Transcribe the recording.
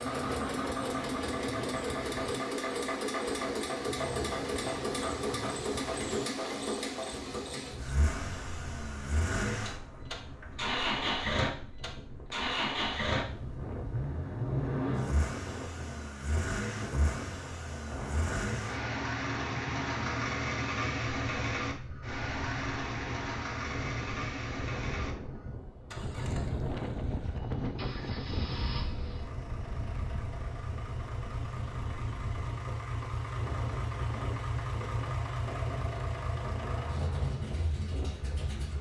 (no speech)